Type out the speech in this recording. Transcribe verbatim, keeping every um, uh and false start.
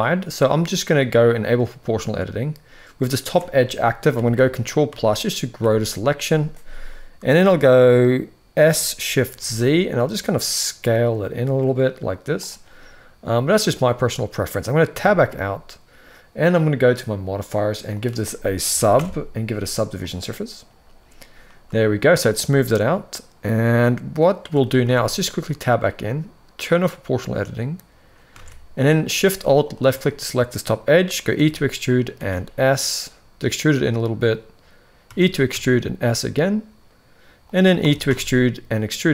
So I'm just going to go enable proportional editing. With this top edge active, I'm going to go Control plus just to grow the selection. And then I'll go S Shift Z and I'll just kind of scale it in a little bit like this. Um, but that's just my personal preference. I'm going to tab back out and I'm going to go to my modifiers and give this a sub and give it a subdivision surface. There we go. So it's smoothed it out. And what we'll do now is just quickly tab back in, turn off proportional editing, and then Shift Alt left click to select this top edge, go E to extrude and S to extrude it in a little bit, E to extrude and S again, and then E to extrude and extrude